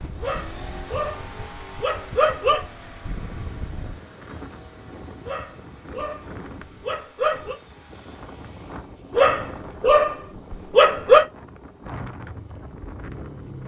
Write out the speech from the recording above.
(no speech)